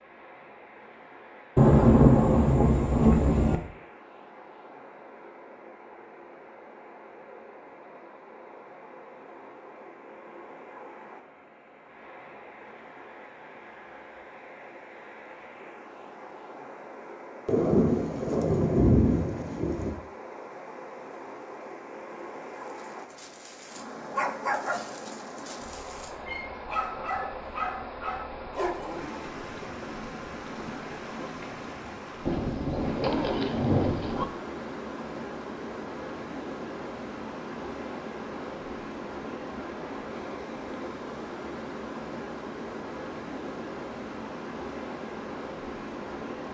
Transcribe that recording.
(no speech)